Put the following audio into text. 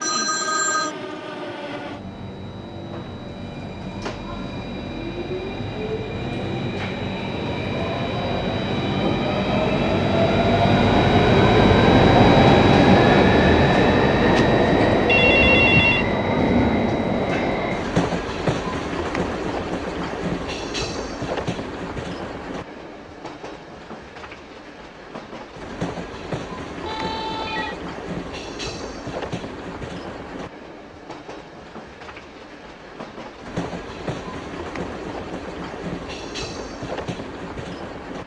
(no speech)